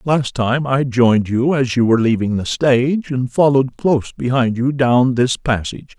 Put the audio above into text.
Last time I joined you as you were leaving the stage and followed close behind you down this passage.